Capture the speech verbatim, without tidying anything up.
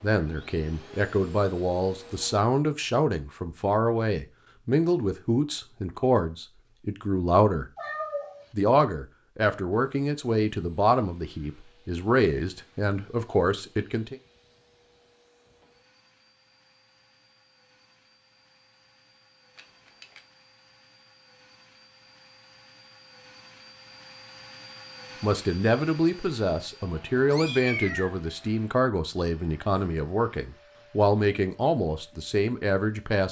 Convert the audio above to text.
Then there came, echoed by the walls, the sound of shouting from far away, mingled with hoots and chords. It grew louder. The auger, after working its way to the bottom of the heap, is raised, and, of course, it contains... must inevitably possess a material advantage over the steam cargo slave in economy of working, while making almost the same average pass